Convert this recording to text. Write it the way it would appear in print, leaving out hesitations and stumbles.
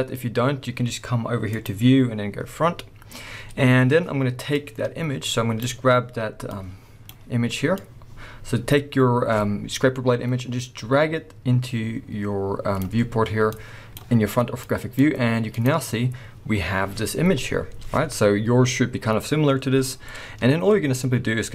If you don't, you can just come over here to view and then go front. And then I'm going to take that image. So I'm going to just grab that image here. So take your scraper blade image and just drag it into your viewport here in your front orthographic view, and you can now see we have this image here, right? So yours should be kind of similar to this. And then all you're going to simply do is